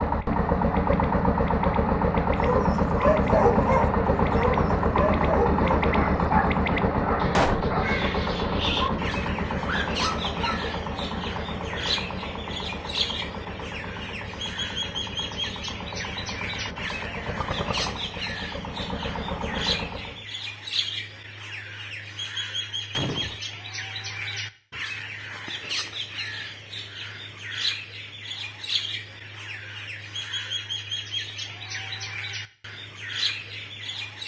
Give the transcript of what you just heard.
(no speech)